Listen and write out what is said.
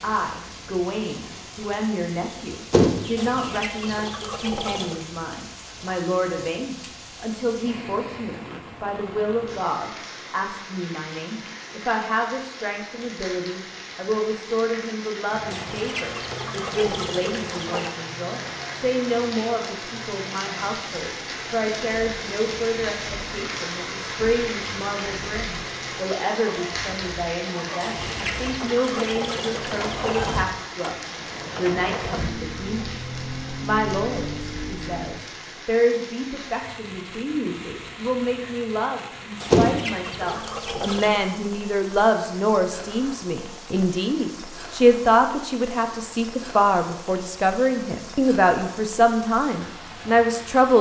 I, Gawain, who am your nephew, did not recognize this companion of mine, my Lord Yvain, until he fortunately, by the will of God, asked me my name. If I have the strength and ability, I will restore to him the love and favor which his ladies and once enjoy. Say no more of the people of my household, for I cherish no further expectation that the spring which Marvel brings will ever be spent by any of them. I think no blame is reproach for the past love. The night comes between us. My lords, he says, there is deep affection between you two. You will make me love, in spite of myself, a man who neither loves nor esteems me. Indeed, she had thought that she would have to seek afar before discovering him. I was thinking about you for some time, and I was troubled